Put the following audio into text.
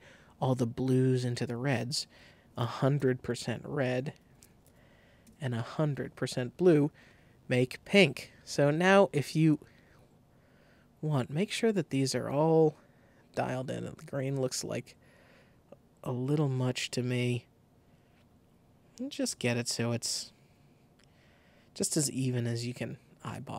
all the blues into the reds. 100% red and 100% blue make pink. So now if you want, make sure that these are all dialed in. The green looks like a little much to me. Just get it so it's just as even as you can eyeball.